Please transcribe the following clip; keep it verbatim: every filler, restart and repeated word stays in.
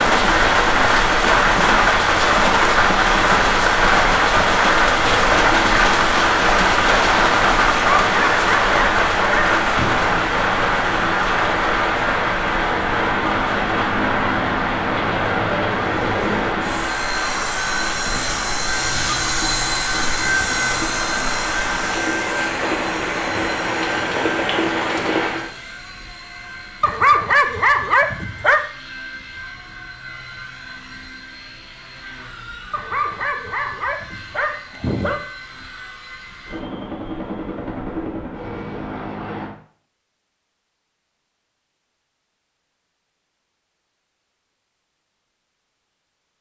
(no speech)